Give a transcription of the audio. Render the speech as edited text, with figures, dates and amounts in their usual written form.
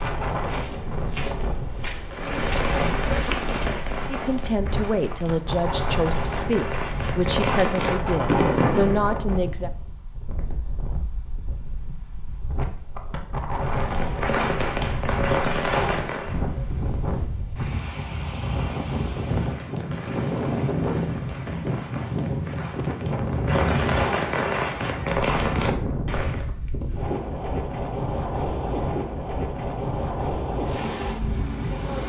He content to wait till a judge chose to speak, which he presently did, though not in the exact